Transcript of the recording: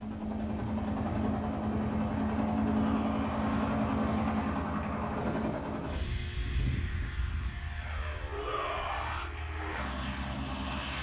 (no speech)